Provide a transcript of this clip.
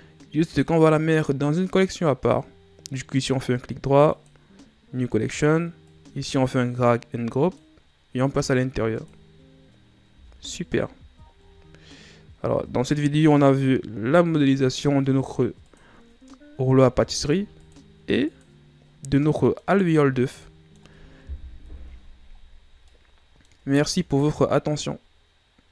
Juste qu'on va la mettre dans une collection à part. Du coup, ici, on fait un clic droit, New Collection. Ici, on fait un drag and drop et on passe à l'intérieur. Super. Alors, dans cette vidéo, on a vu la modélisation de notre rouleau à pâtisserie et de notre alvéole d'œuf. Merci pour votre attention.